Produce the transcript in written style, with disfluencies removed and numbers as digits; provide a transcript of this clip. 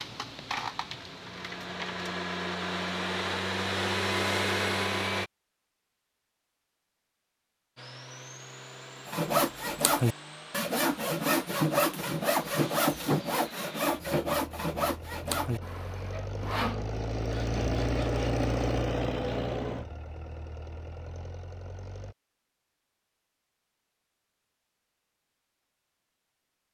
(no speech)